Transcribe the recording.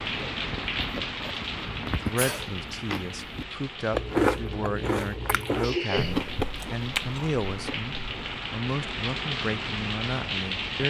Dreadfully tedious, cooped up as we were in our low cabin, and a meal was most rough and breaking and monotony.